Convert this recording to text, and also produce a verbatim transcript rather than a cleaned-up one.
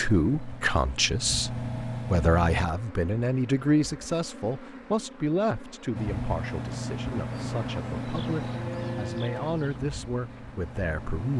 too conscious. Whether I have been in any degree successful must be left to the impartial decision of such of the public as may honor this work with their perusal.